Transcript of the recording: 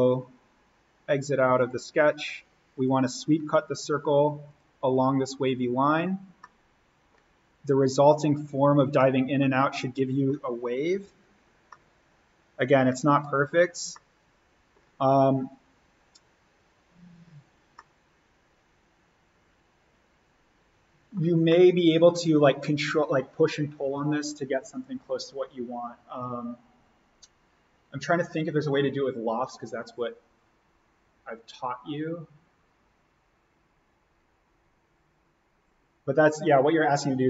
exit out of the sketch. We want to sweep cut the circle along this wavy line. The resulting form of diving in and out should give you a wave. Again, it's not perfect. You may be able to push and pull on this to get something close to what you want. I'm trying to think if there's a way to do it with lofts, because that's what I've taught you. But that's, yeah, what you're asking to do